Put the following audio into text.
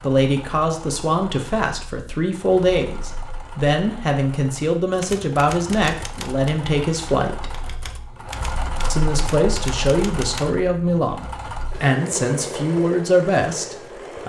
The lady caused the swan to fast for 3 full days. Then, having concealed the message about his neck, let him take his flight. It's in this place to show you the story of Milon. And since few words are best,